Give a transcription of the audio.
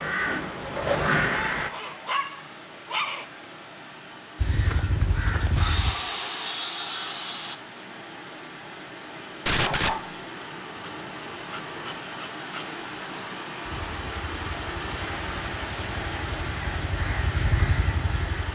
(no speech)